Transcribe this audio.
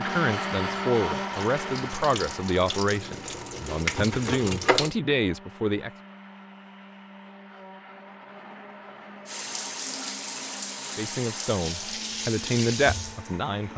Occurrence thenceforward arrested the progress of the operation, and on the 10th of June, 20 days before the spacing of stone, had attained the depth of 900